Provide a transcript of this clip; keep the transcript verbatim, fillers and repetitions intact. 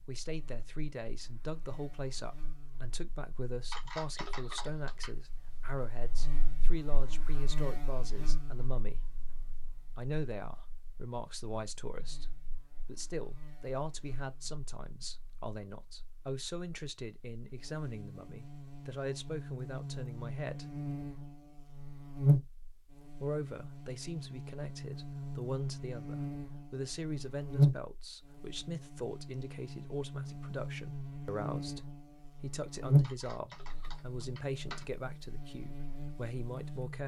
We stayed there three days and dug the whole place up, and took back with us a basket full of stone axes, arrowheads, three large prehistoric vases, and the mummy. I know they are, remarks the wise tourist, but still, they are to be had sometimes, are they not? I was so interested in examining the mummy that I had spoken without turning my head. Moreover, they seem to be connected, the one to the other, with a series of endless belts, which Smith thought indicated automatic production. Aroused, he tucked it under his arm, and was impatient to get back to the cube, where he might more carefully